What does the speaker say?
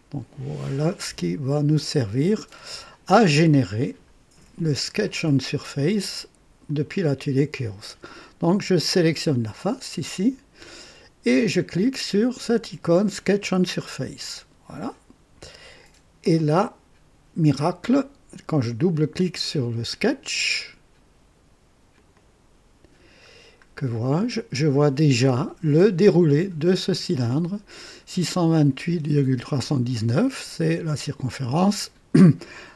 Donc voilà ce qui va nous servir à générer le Sketch on Surface depuis l'atelier Chaos. Donc je sélectionne la face ici et je clique sur cette icône Sketch on Surface. Voilà. Et là, miracle, quand je double-clique sur le sketch, que vois-je? Je vois déjà le déroulé de ce cylindre. 628,319, c'est la circonférence.